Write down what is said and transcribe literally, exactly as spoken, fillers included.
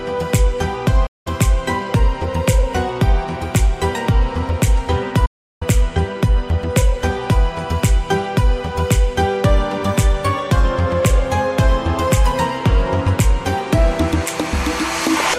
(no speech)